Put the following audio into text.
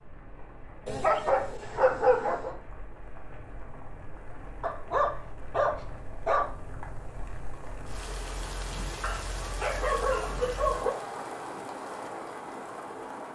(no speech)